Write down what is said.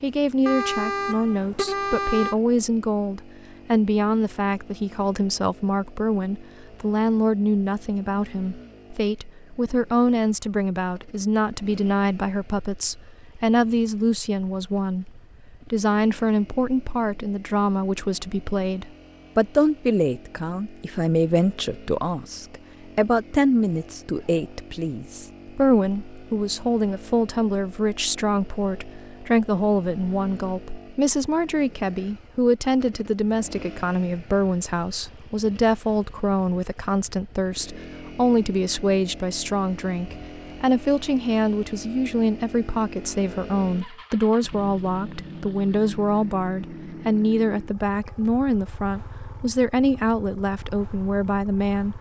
He gave neither cheque nor notes, but paid always in gold, and beyond the fact that he called himself Mark Berwin, the landlord knew nothing about him. Fate, with her own ends to bring about, is not to be denied by her puppets, and of these Lucian was one, designed for an important part in the drama which was to be played. But don't be late, Count, if I may venture to ask. About 10 minutes to 8, please. Berwin, who was holding the full tumbler of rich, strong port, drank the whole of it in one gulp. Mrs. Marjorie Kebby, who attended to the domestic economy of Berwin's house, was a deaf old crone with a constant thirst, only to be assuaged by strong drink, and a filching hand which was usually in every pocket save her own. The doors were all locked, the windows were all barred, and neither at the back nor in the front was there any outlet left open whereby the man,